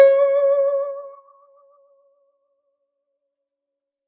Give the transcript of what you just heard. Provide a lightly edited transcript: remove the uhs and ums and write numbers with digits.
(no speech)